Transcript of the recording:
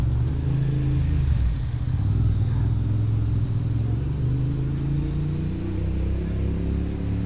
(no speech)